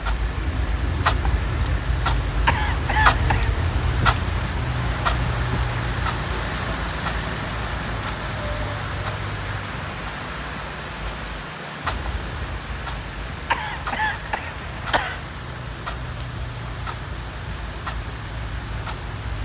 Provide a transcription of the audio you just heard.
(no speech)